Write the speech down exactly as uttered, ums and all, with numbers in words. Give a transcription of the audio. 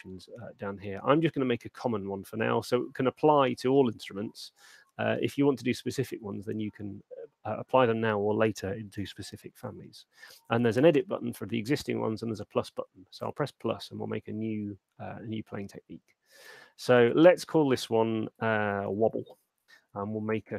options uh, down here. I'm just going to make a common one for now, so it can apply to all instruments. Uh, if you want to do specific ones, then you can uh, apply them now or later into specific families. And there's an edit button for the existing ones, and there's a plus button. So I'll press plus, and we'll make a new uh, a new playing technique. So let's call this one uh, wobble, and we'll make a